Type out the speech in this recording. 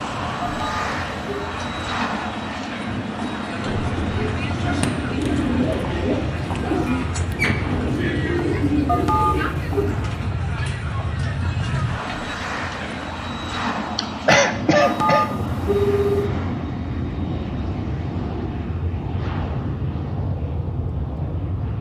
(no speech)